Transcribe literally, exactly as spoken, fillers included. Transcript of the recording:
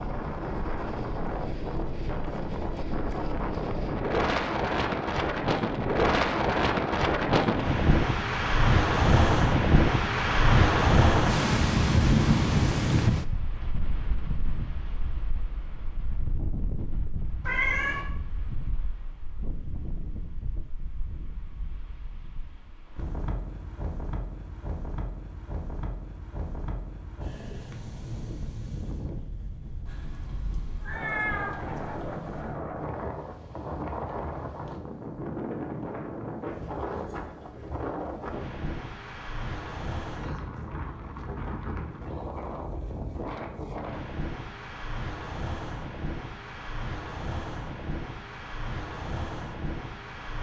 (no speech)